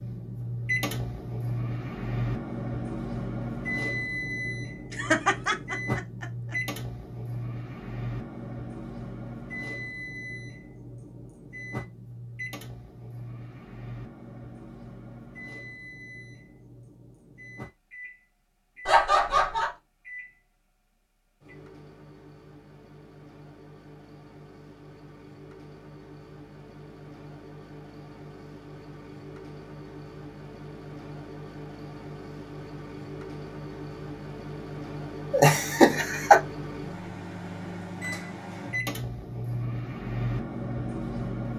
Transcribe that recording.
(no speech)